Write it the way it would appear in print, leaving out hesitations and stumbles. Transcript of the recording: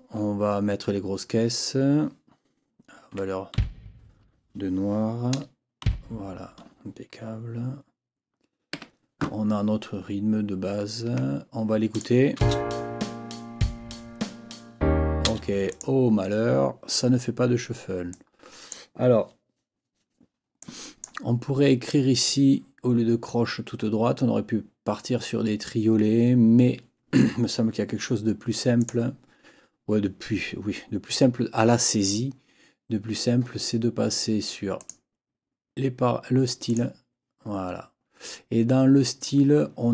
On va mettre les grosses caisses. Valeur de noir. Voilà, impeccable. On a notre rythme de base. On va l'écouter. Ok, oh malheur, ça ne fait pas de shuffle. Alors, on pourrait écrire ici, au lieu de croche toute droite, on aurait pu partir sur des triolets, mais il me semble qu'il y a quelque chose de plus simple. Ouais, de plus simple à la saisie. De plus simple, c'est de passer sur le style. Voilà. Et dans le style, on